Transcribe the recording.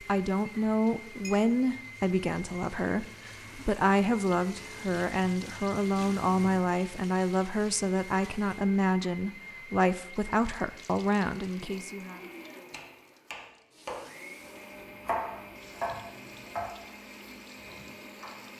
I don't know when I began to love her, but I have loved her and her alone all my life, and I love her so that I cannot imagine life without her. All round, in case you have...